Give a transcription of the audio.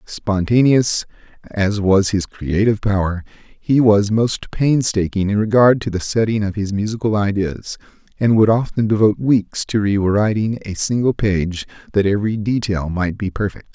Spontaneous as was his creative power, he was most painstaking in regard to the setting of his musical ideas, and would often devote weeks to rewriting a single page that every detail might be perfect.